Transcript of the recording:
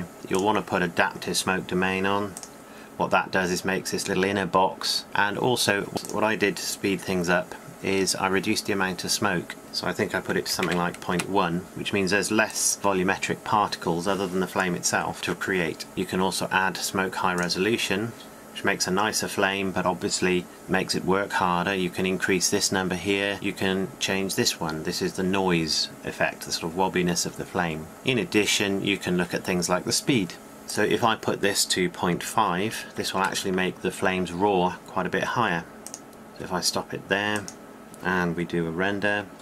You'll want to put adaptive smoke domain on. What that does is makes this little inner box, and also what I did to speed things up is I reduced the amount of smoke. So I think I put it to something like 0.1, which means there's less volumetric particles other than the flame itself to create. You can also add smoke high resolution, which makes a nicer flame, but obviously makes it work harder. You can increase this number here, you can change this one. This is the noise effect, the sort of wobbliness of the flame. In addition, you can look at things like the speed. So if I put this to 0.5, this will actually make the flames roar quite a bit higher. So if I stop it there and we do a render,